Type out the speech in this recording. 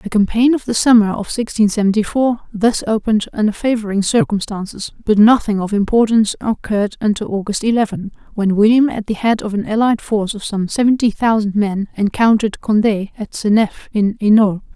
The campaign of the summer of 1674 thus opened under favouring circumstances, but nothing of importance occurred until August 11, when William, at the head of an allied force of some 70,000 men, encountered Condé at Seneffe in Hainault.